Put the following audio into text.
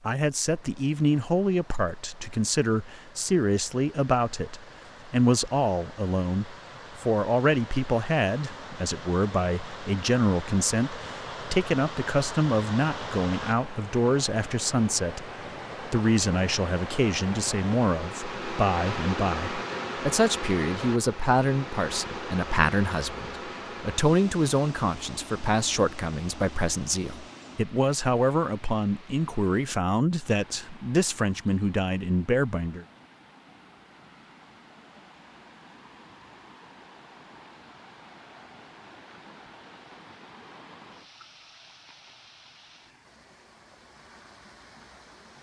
I had set the evening wholly apart to consider seriously about it, and was all alone, for already people had, as it were by a general consent, taken up the custom of not going out of doors after sunset, the reason I shall have occasion to say more of by and by. At such period he was a pattern parson and a pattern husband, atoning to his own conscience for past shortcomings by present zeal. It was, however, upon inquiry found that this Frenchman who died in Bearbinder